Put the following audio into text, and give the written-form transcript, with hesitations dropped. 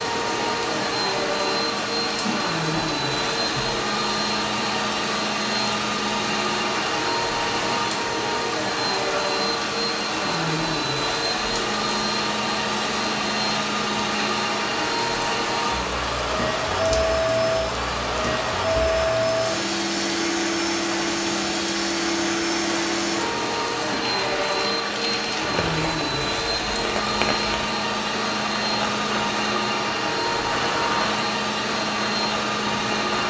(no speech)